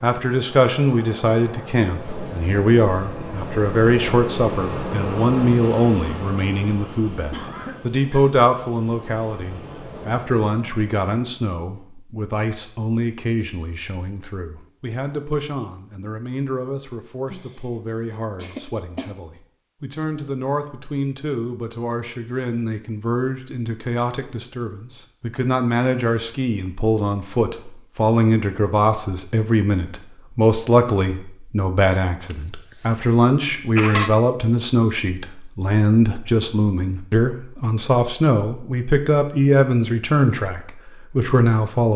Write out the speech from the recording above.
After discussion, we decided to camp, and here we are, after a very short supper, and one meal only remaining in the food bag. The depot doubtful in locality. After lunch, we got on snow, with ice only occasionally showing through. We had to push on, and the remainder of us were forced to pull very hard, sweating heavily. We turned to the north between two, but to our chagrin they converged into chaotic disturbance. We could not manage our ski and pulled on foot, falling into crevasses every minute. Most luckily, no bad accident. After lunch, we were enveloped in a snow sheet, land just looming. On soft snow, we picked up E. Evans' return track, which we're now following.